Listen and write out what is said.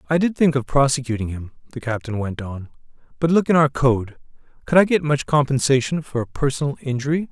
I did think of prosecuting him, the captain went on. But look in our code. Could I get much compensation for a personal injury?